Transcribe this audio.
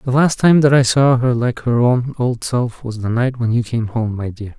The last time that I saw her like her own old self was the night when you came home, my dear.